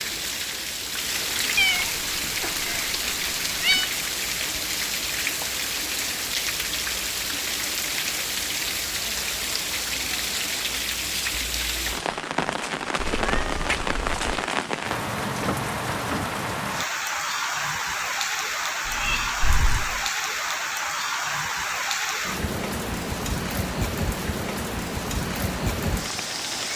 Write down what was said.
(no speech)